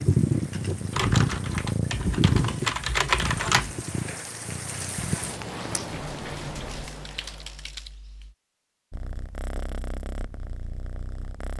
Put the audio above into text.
(no speech)